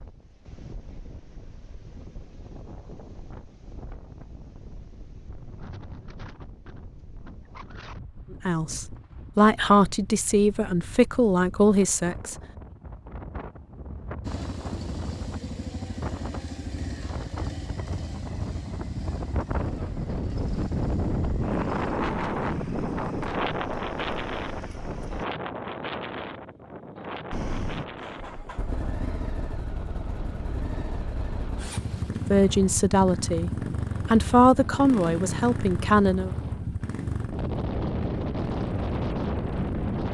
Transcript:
Else, light-hearted deceiver and fickle like all his sex. Virgin sodality, and Father Conroy was helping Canon